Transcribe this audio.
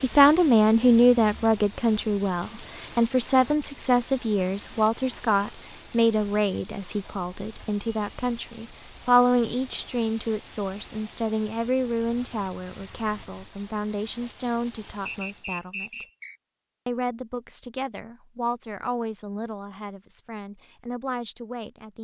He found a man who knew that rugged country well, and for 7 successive years Walter Scott made a raid, as he called it, into that country, following each stream to its source, and studying every ruined tower or castle from foundation stone to topmost battlement. They read the books together, Walter always a little ahead of his friend, and obliged to wait at the